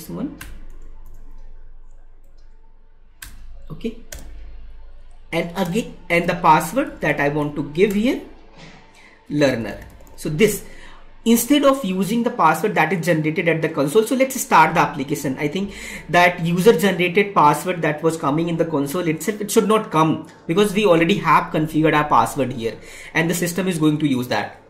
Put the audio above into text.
one. Okay, and again, and the password that I want to give here, learner. So this, instead of using the password that is generated at the console, so let's start the application. I think that user generated password that was coming in the console itself, it should not come because we already have configured our password here and the system is going to use that.